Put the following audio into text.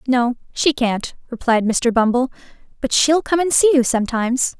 "No, she can't," replied Mr. Bumble, "but she'll come and see you sometimes."